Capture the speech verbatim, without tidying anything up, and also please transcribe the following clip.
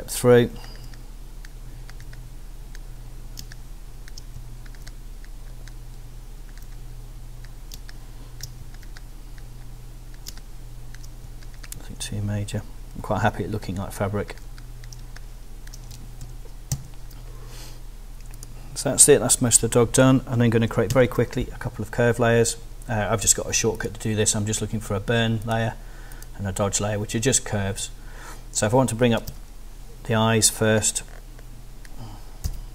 through. Nothing too major. I'm quite happy at looking like fabric. So that's it, that's most of the dog done. I'm then going to create very quickly a couple of curve layers. Uh, I've just got a shortcut to do this. I'm just looking for a burn layer and a dodge layer, which are just curves. So if I want to bring up the eyes first,